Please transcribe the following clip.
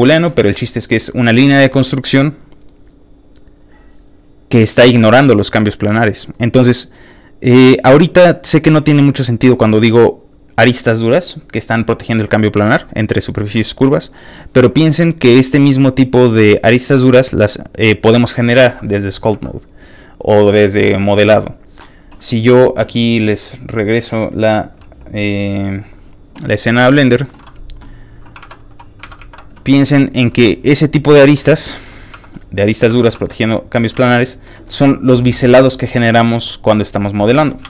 booleano, pero el chiste es que es una línea de construcción que está ignorando los cambios planares. Entonces, ahorita sé que no tiene mucho sentido cuando digo aristas duras que están protegiendo el cambio planar entre superficies curvas, pero piensen que este mismo tipo de aristas duras las podemos generar desde Sculpt Node o desde modelado. Si yo aquí les regreso la escena a Blender, piensen en que ese tipo de aristas duras protegiendo cambios planares son los biselados que generamos cuando estamos modelando.